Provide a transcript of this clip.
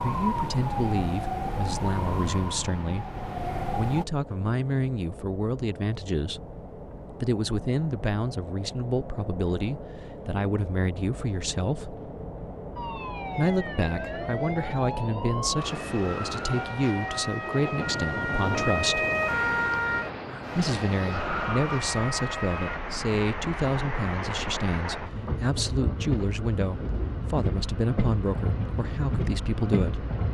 Do you pretend to believe, Mrs. Lamel resumed sternly, when you talk of my marrying you for worldly advantages, that it was within the bounds of reasonable probability that I would have married you for yourself? When I look back, I wonder how I can have been such a fool as to take you to so great an extent upon trust. Mrs. Veneering never saw such velvet, say 2,000 pounds as she stands, absolute jeweller's window. Father must have been a pawnbroker, or how could these people do it?